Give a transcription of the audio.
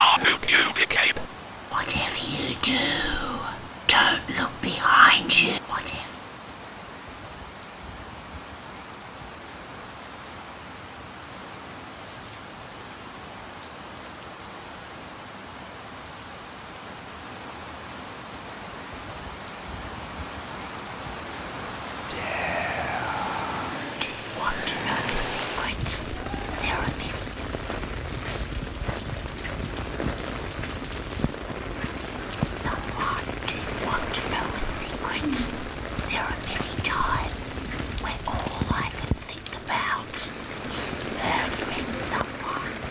I hope you became. Whatever you do, don't look behind you. Whatever. Do you want to know a secret? There are people. Do you want to know a secret? There are many times where all I can think about is murdering someone.